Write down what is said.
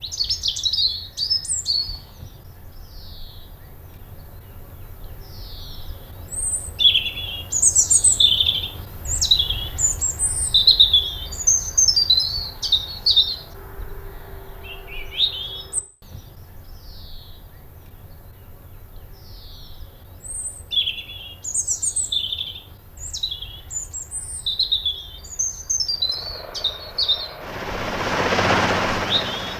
(no speech)